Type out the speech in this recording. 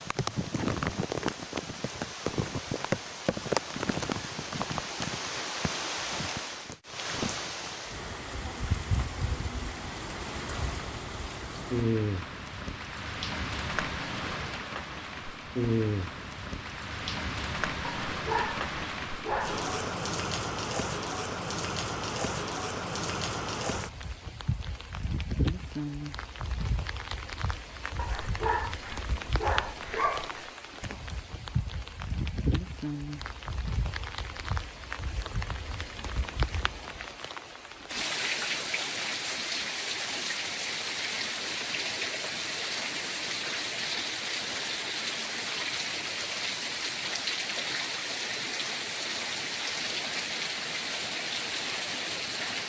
Mm, mm, Mhm. Mhm.